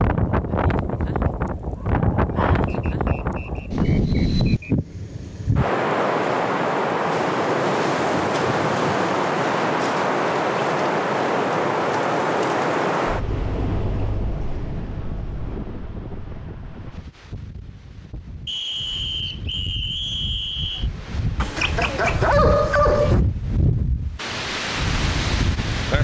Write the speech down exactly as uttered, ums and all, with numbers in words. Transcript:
(no speech)